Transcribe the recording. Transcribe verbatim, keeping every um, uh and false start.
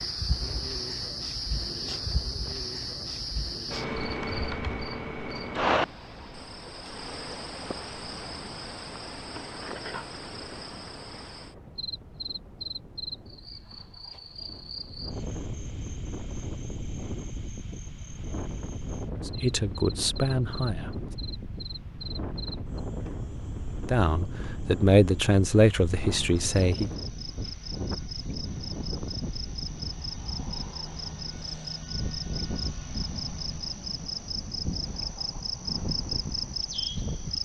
Is it a good span higher? Down that made the translator of the history say he